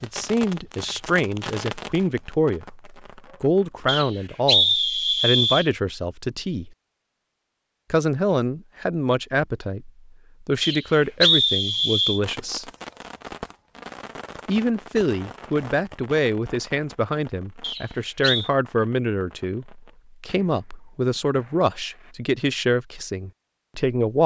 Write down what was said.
It seemed as strange as if Queen Victoria, gold crown and all, had invited herself to tea. Cousin Helen hadn't much appetite, though she declared everything was delicious. Even Philly, who had backed away with his hands behind him after staring hard for a minute or two, came up with a sort of rush to get his share of kissing, taking a walk